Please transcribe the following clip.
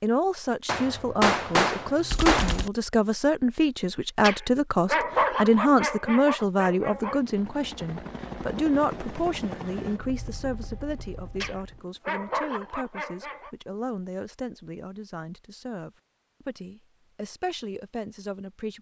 In all such useful articles, a close scrutiny will discover certain features which add to the cost and enhance the commercial value of the goods in question, but do not proportionately increase the serviceability of these articles for the material purposes which alone they ostensibly are designed to serve. Property, especially offences of an appreciable